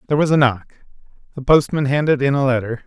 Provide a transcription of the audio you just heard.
There was a knock. The postman handed in a letter.